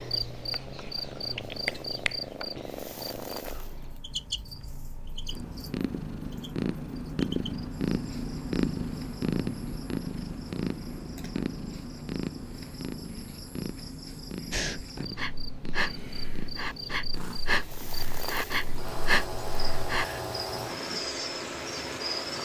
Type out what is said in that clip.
(no speech)